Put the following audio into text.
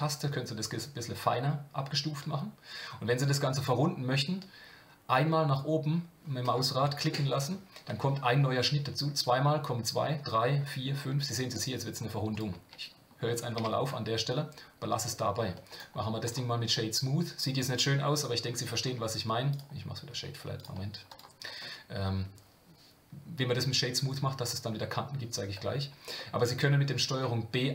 Taste können Sie das ein bisschen feiner abgestuft machen. Und wenn Sie das Ganze verrunden möchten, einmal nach oben mit dem Mausrad klicken lassen, dann kommt ein neuer Schnitt dazu. Zweimal kommen 2, 3, 4, 5. Sie sehen es hier, jetzt wird es eine Verrundung. Ich höre jetzt einfach mal auf an der Stelle, belasse es dabei. Machen wir das Ding mal mit Shade Smooth. Sieht jetzt nicht schön aus, aber ich denke, Sie verstehen, was ich meine. Ich mache es wieder Shade Flat, Moment. Wie man das mit Shade Smooth macht, dass es dann wieder Kanten gibt, zeige ich gleich. Aber Sie können mit dem Steuerung B